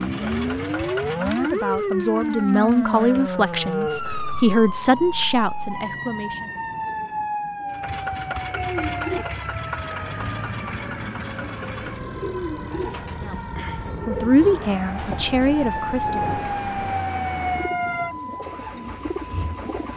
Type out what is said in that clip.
About, absorbed in melancholy reflections, he heard sudden shouts and exclamations. And through the air, a chariot of crystals